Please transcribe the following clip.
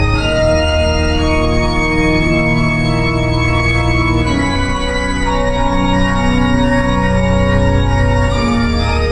(no speech)